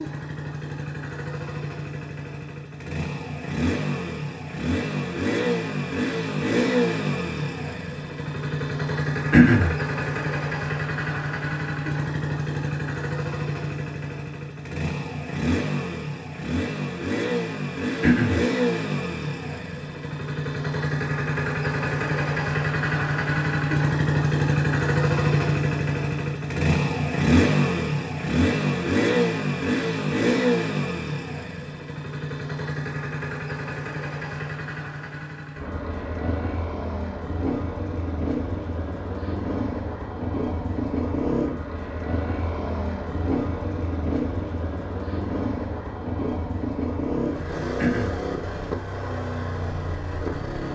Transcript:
(no speech)